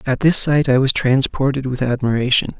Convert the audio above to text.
At this sight I was transported with admiration.